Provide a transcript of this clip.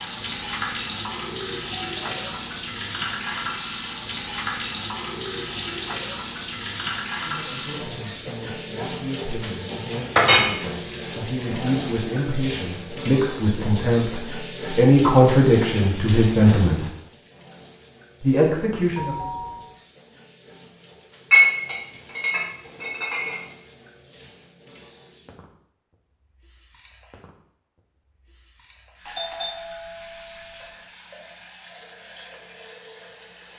Until I discovered loftiest women against my people, that he would meet with impatience mixed with contempt any contradiction to his sentiment. The execution of